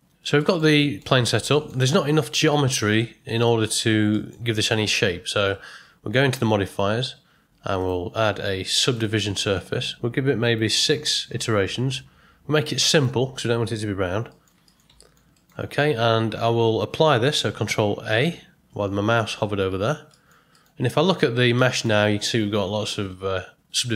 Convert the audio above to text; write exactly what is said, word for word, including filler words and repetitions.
So we've got the plane set up. There's not enough geometry in order to give this any shape. So we'll go into the modifiers and we'll add a subdivision surface. We'll give it maybe six iterations. We'll make it simple because we don't want it to be round. Okay, and I will apply this, so Control A, while my mouse hovered over there. And if I look at the mesh now, you can see we've got lots of uh, subdivisions.